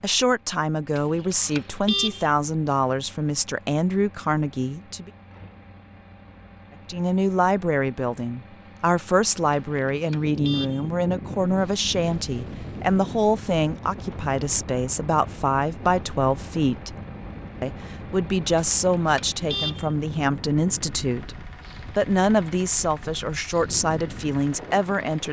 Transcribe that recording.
A short time ago, we received $20,000 from Mr. Andrew Carnegie to be erecting a new library building. Our first library and reading room were in a corner of a shanty, and the whole thing occupied a space about 5 by 12 feet. Would be just so much taken from the Hampton Institute. But none of these selfish or short-sighted feelings ever entered